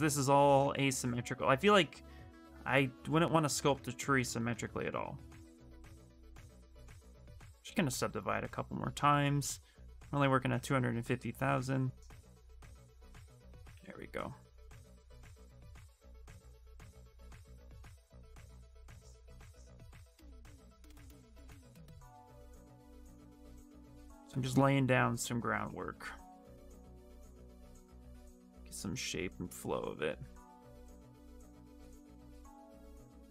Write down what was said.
This is all asymmetrical. I feel like I wouldn't want to sculpt a tree symmetrically at all. Just gonna subdivide a couple more times. We're only working at 250,000. There we go. So I'm just laying down some groundwork. Get some shape and flow of it.